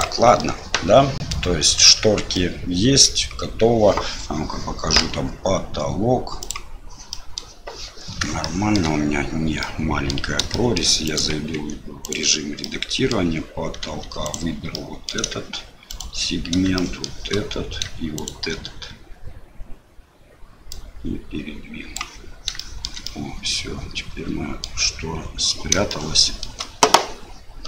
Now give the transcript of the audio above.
Ладно, да, то есть шторки есть, готово. А ну-ка покажу, там потолок. Нормально, у меня не маленькая прорезь. Я зайду в режим редактирования потолка, выберу вот этот сегмент, вот этот и вот этот. И передвину. О, все, теперь моя штора спряталась.